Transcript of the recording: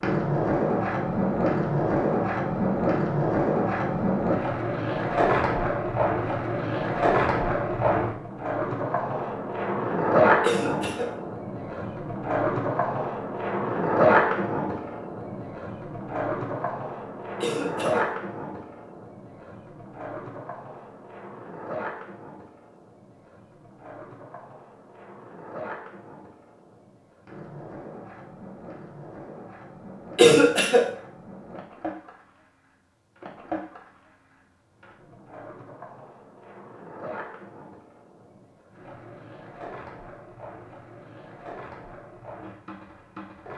(no speech)